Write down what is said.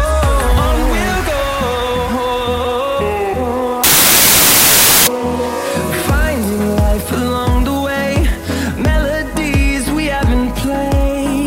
(no speech)